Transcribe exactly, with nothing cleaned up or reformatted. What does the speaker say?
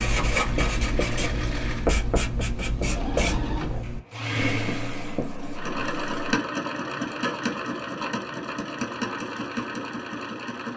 (no speech)